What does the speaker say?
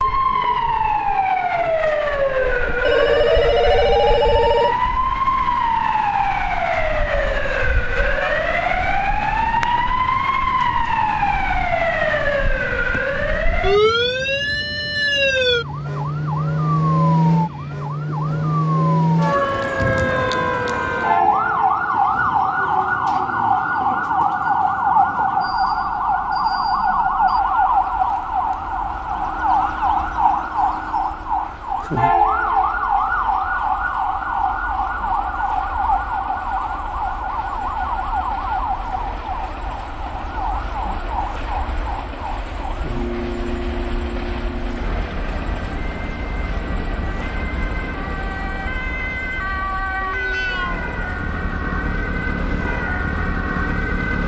(no speech)